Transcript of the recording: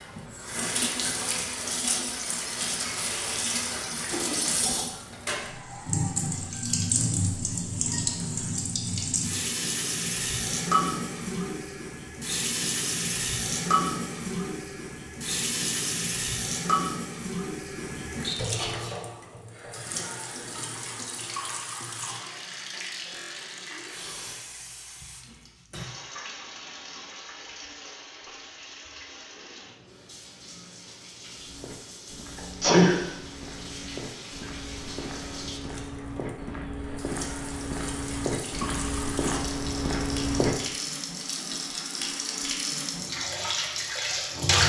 (no speech)